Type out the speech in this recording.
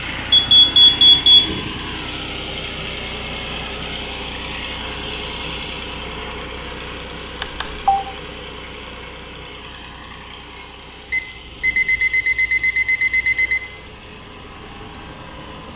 (no speech)